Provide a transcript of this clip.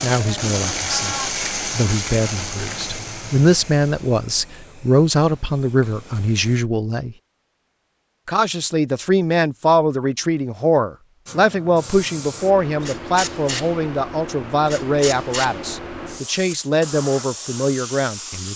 Now he's more like himself, though he's badly bruised. When this man that was rows out upon the river on his usual lay. Cautiously the three men followed the retreating horror, Leffingwell pushing before him the platform holding the ultraviolet ray apparatus. The chase led them over familiar ground.